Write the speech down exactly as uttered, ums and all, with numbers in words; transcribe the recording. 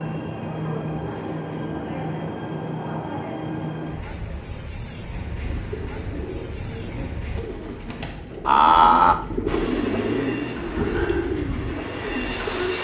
Ah.